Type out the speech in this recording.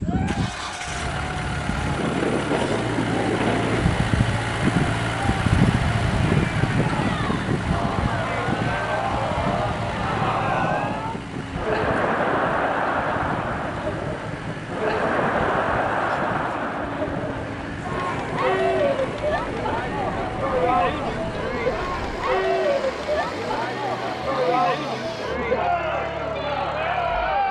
(no speech)